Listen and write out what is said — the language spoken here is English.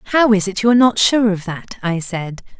"How is it you're not sure of that?" I said.